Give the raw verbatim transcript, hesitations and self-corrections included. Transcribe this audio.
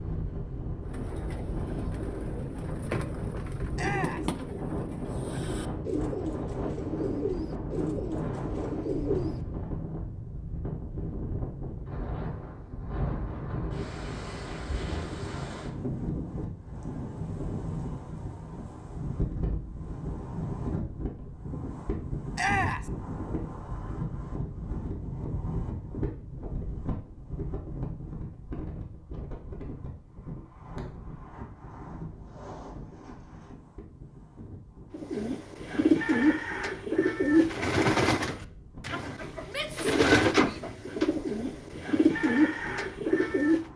(no speech)